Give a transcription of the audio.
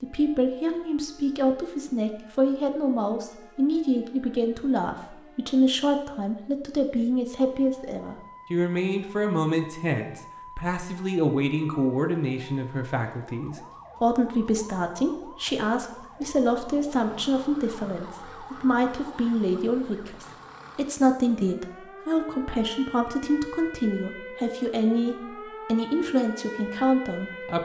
The people, hearing him speak out of his neck, for he had no mouth, immediately began to laugh, which in a short time led to their being as happy as ever. She remained for a moment tense, passively awaiting coordination of her faculties. "Oughtn't we be starting?" she asked, with a lofty assumption of indifference that might have been Lady Ulrica's. "It's not indeed." Royal compassion prompted him to continue. "Have you any influence you can count on?"